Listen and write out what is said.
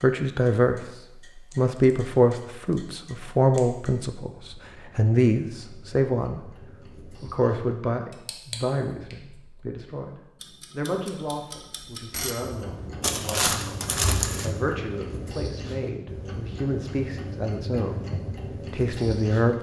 Virtues diverse must be perforce the fruits of formal principles, and these, save one, of course, would by reason be destroyed. There much is lawful, which is pure unlawful, by virtue of the place made of the human species as its own, tasting of the herb,